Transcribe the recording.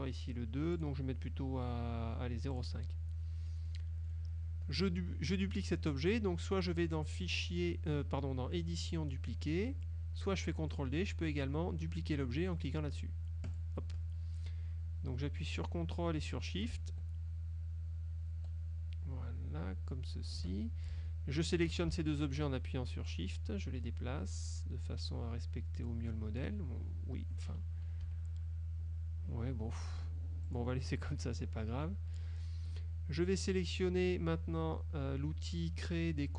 ici le 2, donc je vais mettre plutôt à 0,5. Je duplique cet objet, donc soit je vais dans Fichier, dans Édition, Dupliquer, soit je fais CTRL D, je peux également dupliquer l'objet en cliquant là-dessus. Hop. Donc j'appuie sur CTRL et sur Shift. Voilà, comme ceci. Je sélectionne ces deux objets en appuyant sur Shift, je les déplace de façon à respecter au mieux le modèle. Bon, oui, enfin... Ouais, bon, on va laisser comme ça, c'est pas grave. Je vais sélectionner maintenant l'outil créer des